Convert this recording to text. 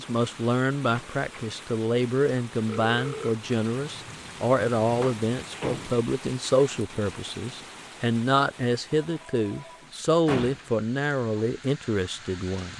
must learn by practice to labor and combine for generous, or at all events for public and social purposes, and not as hitherto solely for narrowly interested ones.